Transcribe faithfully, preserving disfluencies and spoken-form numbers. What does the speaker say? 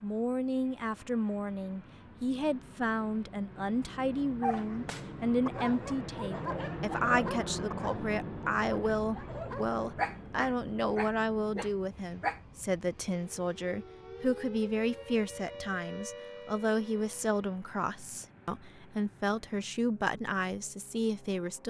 Morning after morning, he had found an untidy room and an empty table. If I catch the culprit, I will, well, I don't know what I will do with him, said the tin soldier, who could be very fierce at times, although he was seldom cross, and felt her shoe-button eyes to see if they were still